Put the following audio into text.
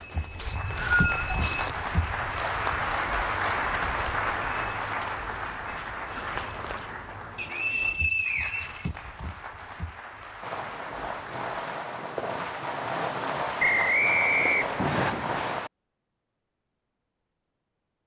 (no speech)